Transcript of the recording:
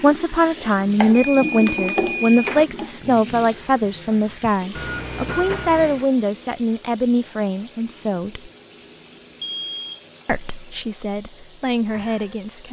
Once upon a time, in the middle of winter, when the flakes of snow fell like feathers from the sky, a queen sat at a window set in an ebony frame and sewed. "Art," she said, laying her head against